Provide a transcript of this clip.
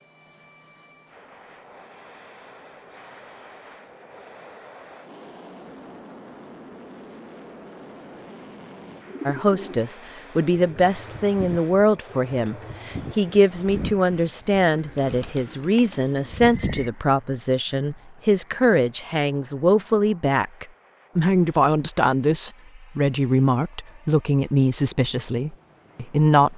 Our hostess would be the best thing in the world for him. He gives me to understand that if his reason assents to the proposition, his courage hangs woefully back. "Hanged if I understand this," Reggie remarked, looking at me suspiciously. "In not